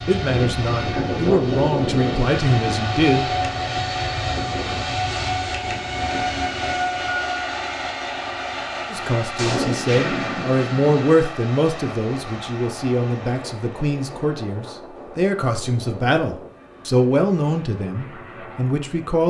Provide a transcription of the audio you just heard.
It matters not. You were wrong to reply to him as you did. These costumes, he said, are of more worth than most of those which you will see on the backs of the Queen's courtiers. They are costumes of battle, so well known to them, and which recall